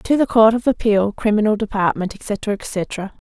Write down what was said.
to the Court of Appeal, Criminal Department, etc., etc.